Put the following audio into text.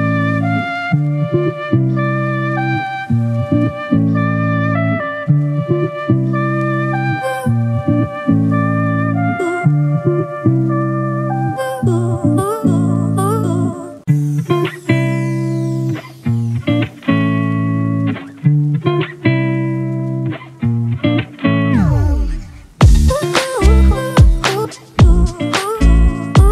(no speech)